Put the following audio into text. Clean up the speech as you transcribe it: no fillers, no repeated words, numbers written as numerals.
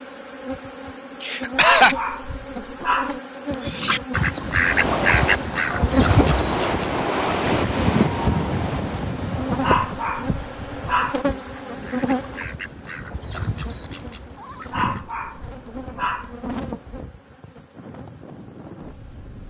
(no speech)